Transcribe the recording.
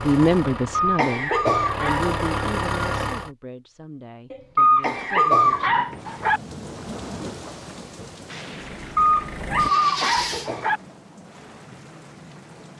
Remember the snubbing, and we'll be even a silver bridge someday.